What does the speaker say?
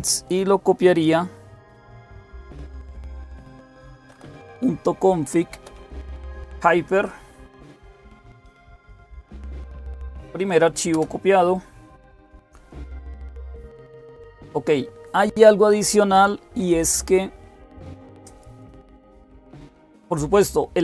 y lo copiaría .config hyper, primer archivo copiado. Ok, hay algo adicional y es que, por supuesto, el